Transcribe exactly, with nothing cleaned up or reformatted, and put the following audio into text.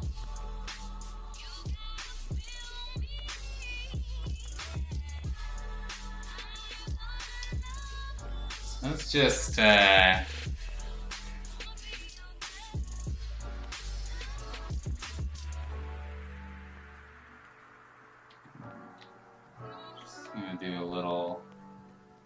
Let's just uh, just gonna do a little